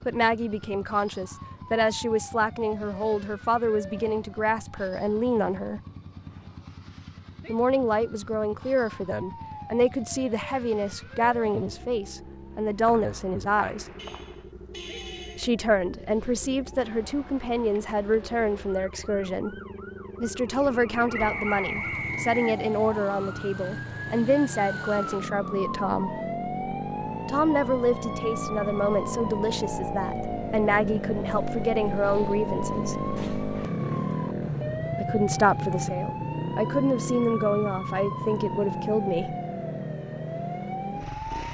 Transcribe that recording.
But Maggie became conscious that as she was slackening her hold, her father was beginning to grasp her and lean on her. The morning light was growing clearer for them, and they could see the heaviness gathering in his face and the dullness in his eyes. She turned and perceived that her two companions had returned from their excursion. Mr. Tulliver counted out the money, setting it in order on the table, and then said, glancing sharply at Tom, "Tom never lived to taste another moment so delicious as that," and Maggie couldn't help forgetting her own grievances. "I couldn't stop for the sale. I couldn't have seen them going off. I think it would have killed me."